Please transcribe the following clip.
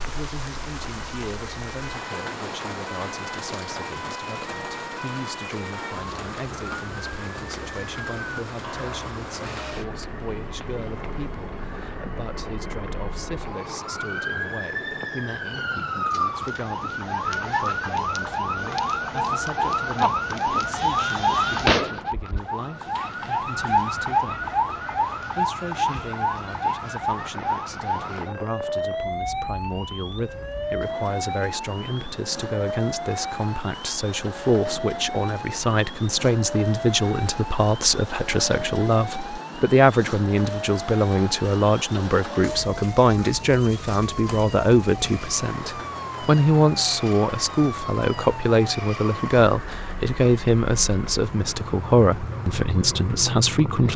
It was in his 18th year that an event occurred which he regards as decisive in his development. He used to dream of finding an exit from his painful situation by cohabitation with some coarse, boyish girl of the people, but his dread of syphilis stood in the way. We may, he concludes, regard the human being, both male and female, as the subject of a monthly pulsation which begins with the beginning of life and continues till death. Menstruation being arrived at as a function accidentally engrafted upon this primordial rhythm, it requires a very strong impetus to go against this compact social force which on every side constrains the individual into the paths of heterosexual love. But the average when the individuals belonging to a large number of groups are combined is generally found to be rather over 2%. When he once saw a schoolfellow copulating with a little girl, it gave him a sense of mystical horror, and for instance has frequently